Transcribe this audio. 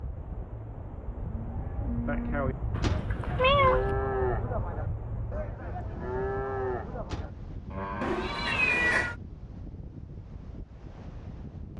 That cow.